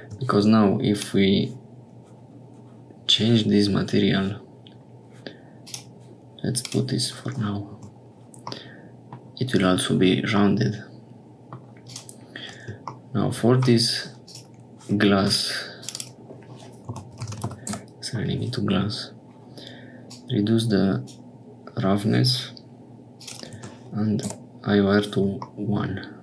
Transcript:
Because now if we change this material, let's put this for now, it will also be rounded. Now for this glass, it's running into glass, reduce the roughness and IOR to 1.